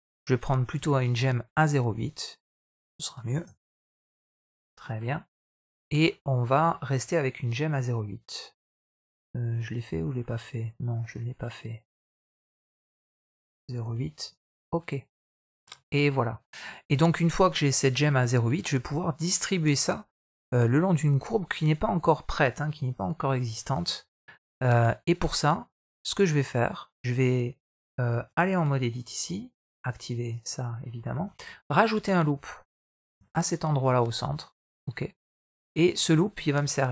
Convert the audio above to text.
Je vais prendre plutôt une gemme 1,08. Ce sera mieux. Très bien. Et on va rester avec une gemme à 0,8. Je l'ai fait ou je l'ai pas fait? Non, je ne l'ai pas fait. 0,8. Ok. Et voilà. Et donc une fois que j'ai cette gemme à 0,8, je vais pouvoir distribuer ça le long d'une courbe qui n'est pas encore prête, qui n'est pas encore existante. Et pour ça, ce que je vais faire, je vais aller en mode edit ici, activer ça évidemment, rajouter un loop à cet endroit-là au centre. Ok. Et ce loop, il va me servir